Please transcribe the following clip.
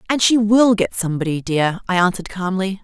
"And she will get somebody, dear," I answered calmly.